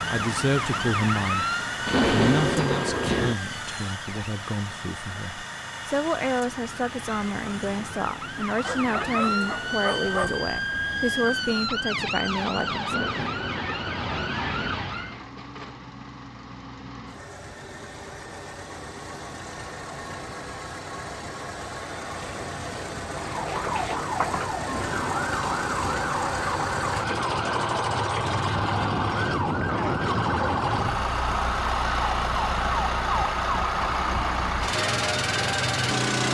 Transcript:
I deserve to call her mine. Nothing else can atone for what I've gone through for her. Several arrows had struck his armor and glanced off, and Archie now turned and quietly rode away, his horse being protected by a male like himself.